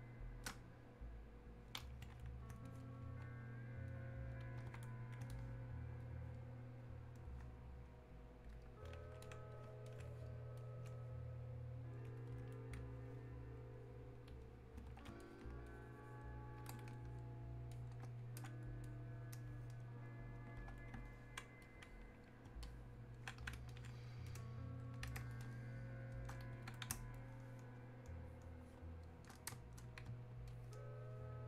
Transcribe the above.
(no speech)